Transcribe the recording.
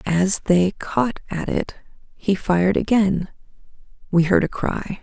As they caught at it, he fired again. We heard a cry.